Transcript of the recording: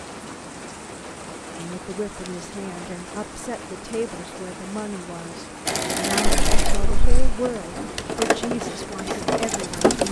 And with the whip in his hand and upset the tables where the money was. Now he saw the whole world, for Jesus wanted everyone to